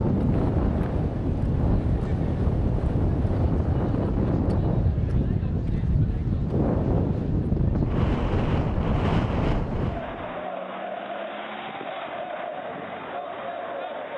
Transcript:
(no speech)